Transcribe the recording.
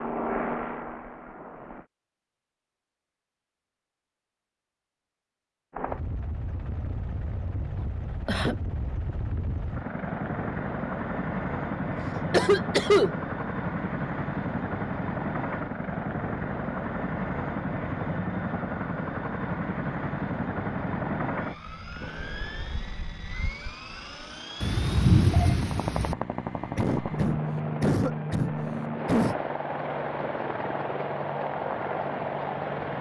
(no speech)